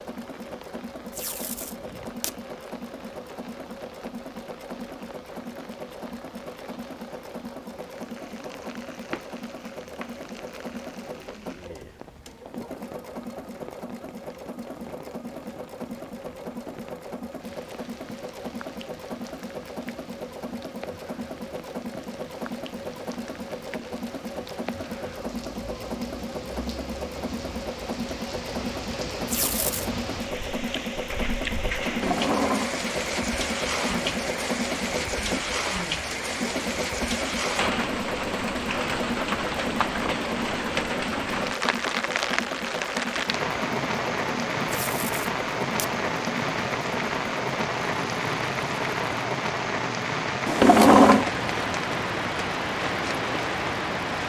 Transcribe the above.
(no speech)